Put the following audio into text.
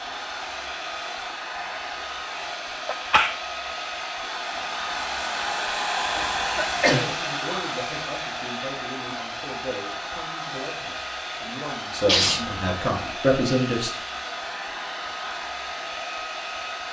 In order to pick up the team budgeted on a full day, comes the election. So, now come. Representatives